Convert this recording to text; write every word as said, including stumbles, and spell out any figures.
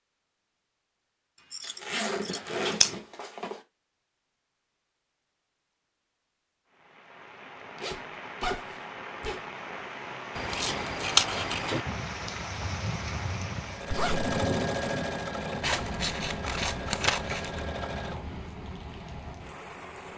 (no speech)